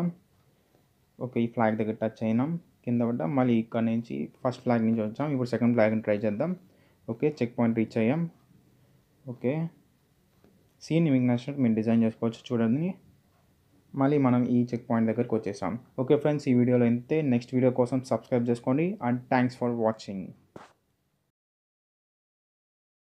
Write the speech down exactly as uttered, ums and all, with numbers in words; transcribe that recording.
Okay, ఈ flag దగ్గర touch అయినాం, కింద పడ్డాం. మళ్ళీ ఇక్కడ నుంచి ఫస్ట్ ఫ్లాగ్ నుంచి వచ్చాం. ఇప్పుడు సెకండ్ ఫ్లాగ్ని ట్రై చేద్దాం. ఓకే, చెక్ పాయింట్ రీచ్ అయ్యాం. ఓకే, సీన్ మీకు నచ్చినట్టు మీరు డిజైన్ చేసుకోవచ్చు చూడండి. మళ్ళీ మనం ఈ చెక్ పాయింట్ దగ్గరికి వచ్చేసాం. ఓకే ఫ్రెండ్స్, ఈ వీడియోలో ఇంతే. నెక్స్ట్ వీడియో కోసం సబ్స్క్రైబ్ చేసుకోండి. And thanks for watching.